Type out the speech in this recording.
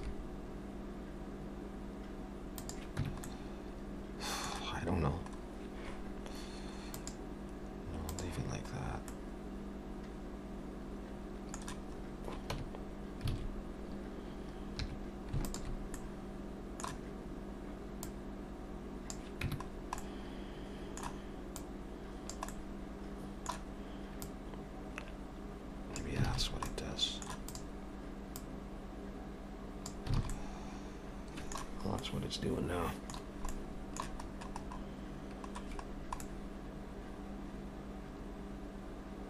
I don't know. No, leave it like that. Maybe that's what it does. Oh, that's what it's doing now.